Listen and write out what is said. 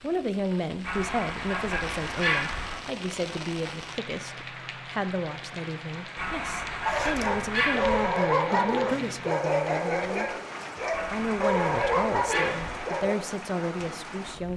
One of the young men, whose head, in the physical sense only, might be said to be of the quickest, had the watch that evening. Yes, Anna was a little old girl who did not go to school very regularly. I know one in which all is still, but there sits already a spruce young